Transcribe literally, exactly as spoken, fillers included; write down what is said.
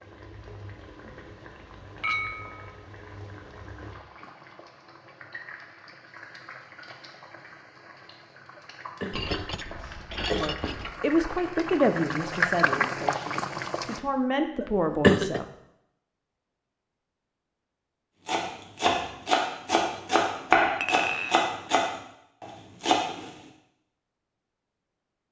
It was quite wicked of you, Mister Sedley, said she, to torment the poor boy so.